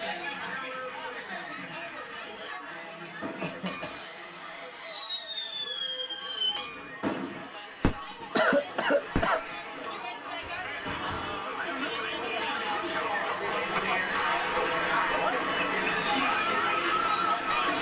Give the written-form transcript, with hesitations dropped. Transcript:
(no speech)